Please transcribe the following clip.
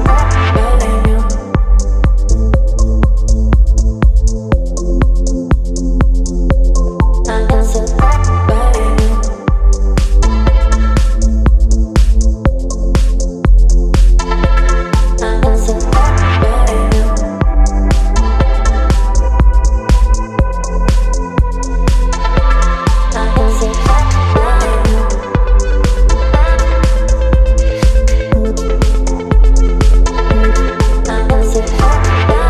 (no speech)